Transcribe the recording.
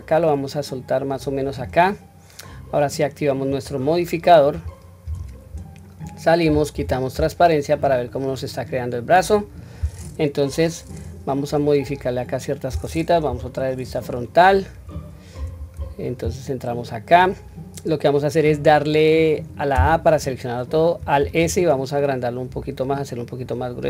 Acá lo vamos a soltar más o menos acá. Ahora sí activamos nuestro modificador. Salimos, quitamos transparencia para ver cómo nos está creando el brazo. Entonces vamos a modificarle acá ciertas cositas. Vamos otra vez vista frontal. Entonces entramos acá. Lo que vamos a hacer es darle a la A para seleccionar todo, al S, y vamos a agrandarlo un poquito más, hacerlo un poquito más grueso.